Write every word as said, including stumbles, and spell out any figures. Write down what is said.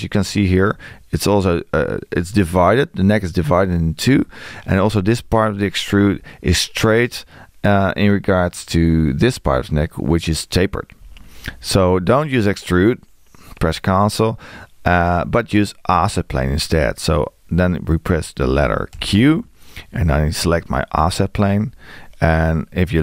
You can see here, it's also uh, it's divided. The neck is divided in two, and also this part of the extrude is straight uh, in regards to this part of the neck, which is tapered. So don't use extrude, press cancel, uh, but use offset plane instead. So then we press the letter Q, and I select my offset plane. And if you